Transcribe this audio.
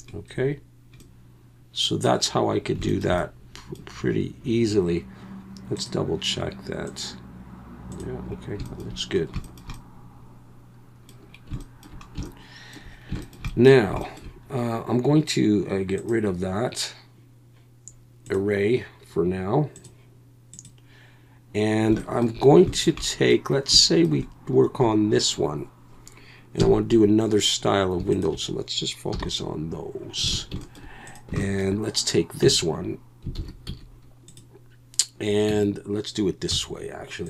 Okay, so that's how I could do that pretty easily. Let's double check that. Yeah, okay, that looks good. Now, I'm going to get rid of that array for now. And I'm going to take, let's say we work on this one. And I want to do another style of windows, so let's just focus on those. And let's take this one. And let's do it this way, actually.